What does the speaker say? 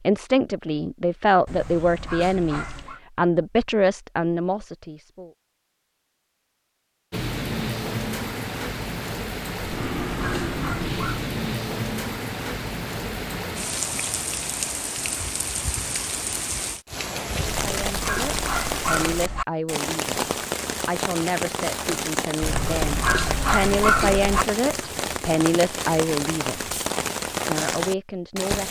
Instinctively, they felt that they were to be enemies, and the bitterest animosity spoke. Penniless I will leave it. I shall never set foot in Penrith again. Penniless I entered it, penniless I will leave it. There awakened no